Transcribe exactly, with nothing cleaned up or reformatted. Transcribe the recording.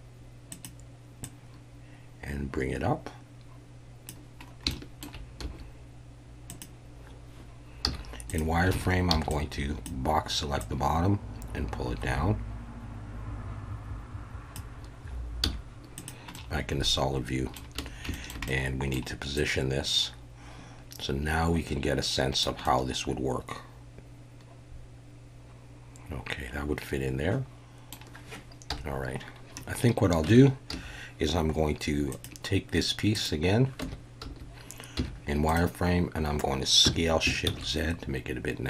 and bring it up. In wireframe, I'm going to box select the bottom and pull it down. Back into solid view. And we need to position this. So now we can get a sense of how this would work. Okay, that would fit in there. All right. I think what I'll do is I'm going to take this piece again in wireframe and I'm going to scale shift Z to make it a bit